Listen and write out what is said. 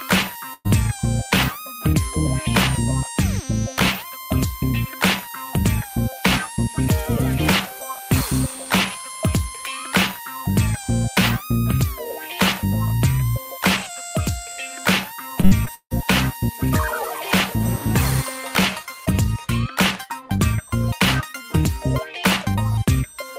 (no speech)